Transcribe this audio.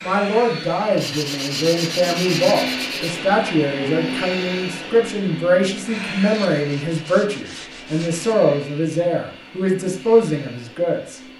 My Lord guides with me during the family walk. The statuaries are tiny inscriptions graciously commemorating his virtues and the sorrows of his heir, who is disposing of his goods.